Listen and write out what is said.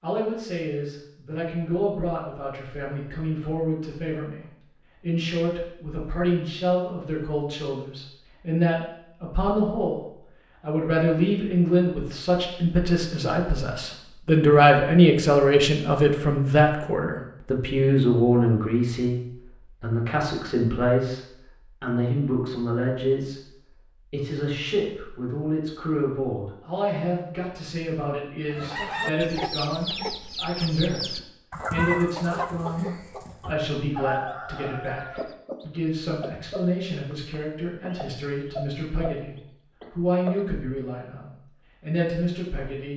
All I would say is that I can go abroad without your family coming forward to favour me; in short, with a parting shove of their cold shoulders; and that, upon the whole, I would rather leave England with such impetus as I possess, than derive any acceleration of it from that quarter. The pews are worn and greasy, and the cassocks in place, and the hymn books on the ledges. It is a ship with all its crew aboard. All I have got to say about it is that if it's gone, I can bear it. And if it's not gone, I shall be glad to get it back. He gives some explanation of his character and history to Mr. Peggotty, who I knew could be relied on, and then to Mr. Peggotty,